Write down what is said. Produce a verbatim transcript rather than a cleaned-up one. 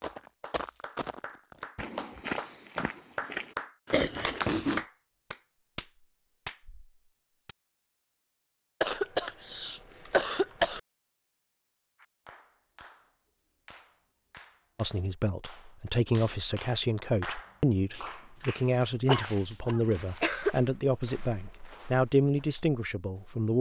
Fastening his belt and taking off his Circassian coat, continued, looking out at intervals upon the river and at the opposite bank, now dimly distinguishable from the